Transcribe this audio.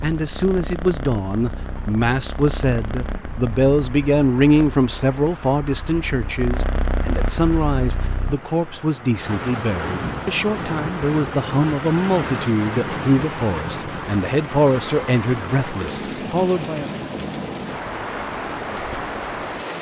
and as soon as it was dawn, Mass was said, the bells began ringing from several far distant churches, and at sunrise the corpse was decently buried. A short time there was the hum of a multitude through the forest, and the head forester entered breathless, followed by